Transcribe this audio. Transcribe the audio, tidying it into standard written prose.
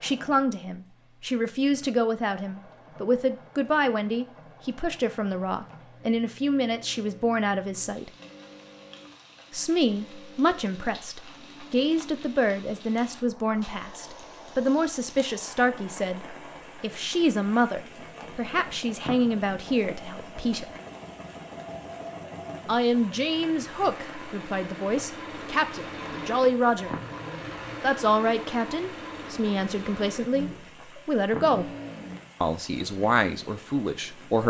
She clung to him, she refused to go without him, but with a "Good bye, Wendy," he pushed her from the rock, and in a few minutes she was borne out of his sight. Smee, much impressed, gazed at the bird as the nest was borne past, but the more suspicious Starkey said, "If she's a mother, perhaps she's hanging about here to help Peter." "I am James Hook," replied the voice, "captain of the Jolly Roger." "That's all right, captain," Smee answered complacently. "We let her go." Policy is wise or foolish, or